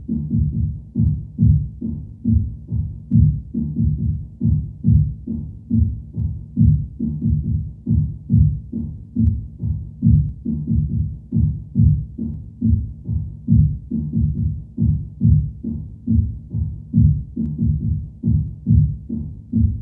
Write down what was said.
(no speech)